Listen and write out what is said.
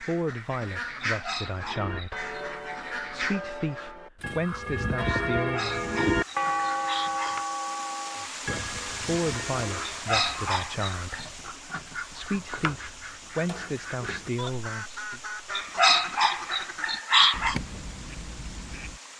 Forward violet, thus did I chide. Sweet thief, whence didst thou steal? Forward violet, thus did I chide. Sweet thief, whence didst thou steal thy